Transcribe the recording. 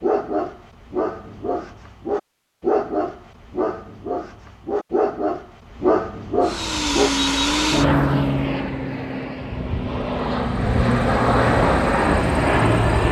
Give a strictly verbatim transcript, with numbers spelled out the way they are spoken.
(no speech)